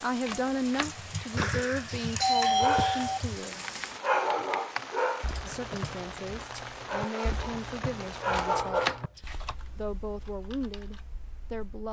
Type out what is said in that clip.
I have done enough to deserve being called weak and foolish. Circumstances, when they obtained forgiveness from Iseult, though both were wounded, their blood